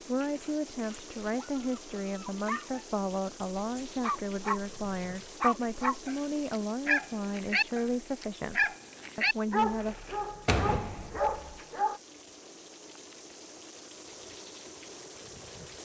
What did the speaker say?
Were I to attempt to write the history of the months that followed, a long chapter would be required, but my testimony along this line is surely sufficient. When he had a